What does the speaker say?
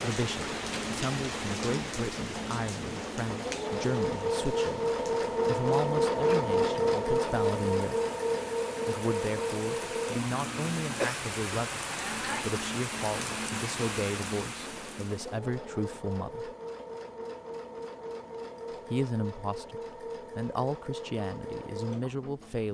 The bishop, assembled from Great Britain, Ireland, France, Germany, Switzerland, and from almost every nation and principality in Europe. It would therefore be not only an act of irreverence, but of sheer folly to disobey the voice of this ever-truthful mother. He is an impostor, and all Christianity is a miserable failure.